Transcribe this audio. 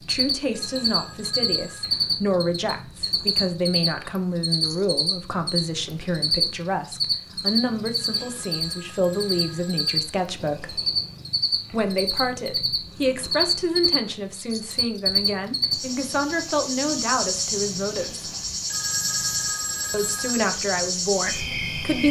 True taste is not fastidious, nor rejects, because they may not come within the rule of composition pure and picturesque, unnumbered simple scenes which fill the leaves of nature's sketchbook. When they parted, he expressed his intention of soon seeing them again, and Cassandra felt no doubt as to his motives. It was soon after I was born, could be